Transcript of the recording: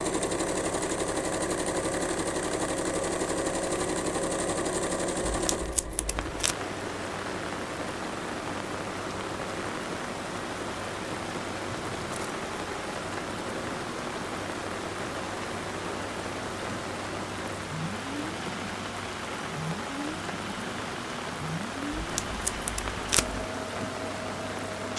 (no speech)